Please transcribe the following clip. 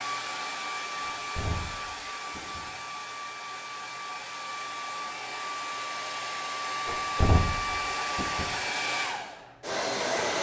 (no speech)